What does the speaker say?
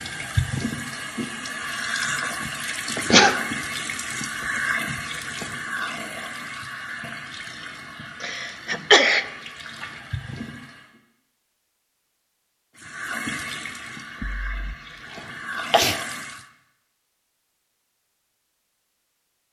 (no speech)